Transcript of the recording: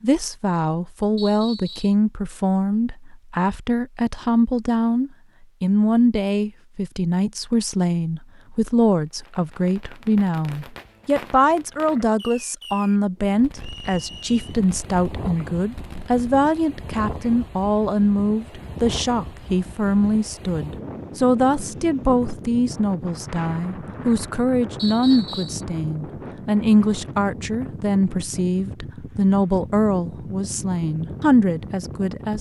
This vow full well the king performed, after at Humbledown, in one day 50 knights were slain, with lords of great renown. Yet bides Earl Douglas on the bent, as chieftain stout and good, as valiant captain all unmoved, the shock he firmly stood. So thus did both these nobles die, whose courage none could stain. An English archer then perceived the noble earl was slain, 100 as good as